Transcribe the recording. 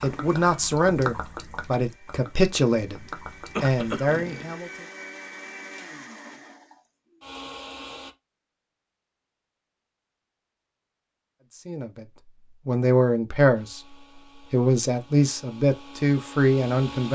It would not surrender, but it capitulated. And Larry Hamilton... had seen of it when they were in Paris. It was at least a bit too free and unconventional.